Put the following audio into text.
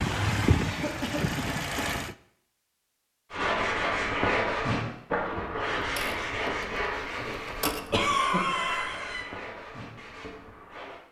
(no speech)